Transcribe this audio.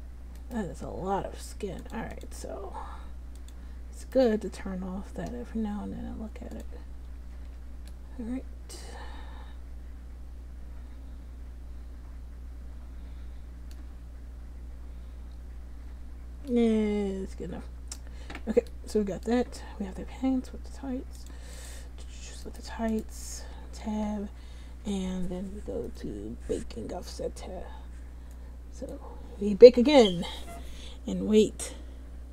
That is a lot of skin. Alright, so it's good to turn off that every now and then and look at it. Alright. Yeah, it's good enough. Okay, so we got that. We have the pants with the tights. Just with the tights tab. And then we go to baking offset tab. So we bake again and wait